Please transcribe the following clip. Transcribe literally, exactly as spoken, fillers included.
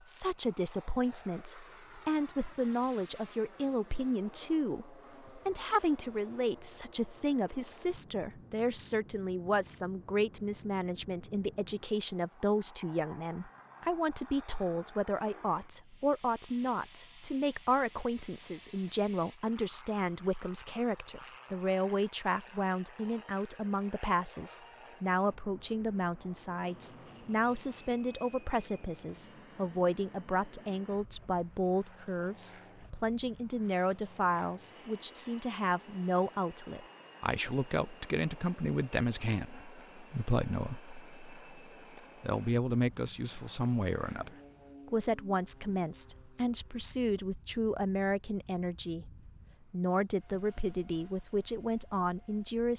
Such a disappointment. And with the knowledge of your ill opinion too. And having to relate such a thing of his sister. There certainly was some great mismanagement in the education of those two young men. I want to be told whether I ought or ought not to make our acquaintances in general understand Wickham's character. The railway track wound in and out among the passes, now approaching the mountain sides, now suspended over precipices, avoiding abrupt angles by bold curves, plunging into narrow defiles which seemed to have no outlet. I shall look out to get into company with them as can, replied Noah. They'll be able to make us useful some way or another. Was at once commenced, and pursued with true American energy. Nor did the rapidity with which it went on injure